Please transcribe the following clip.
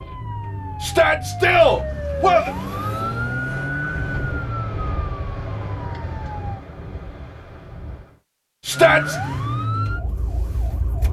Stand still! What? Stand still!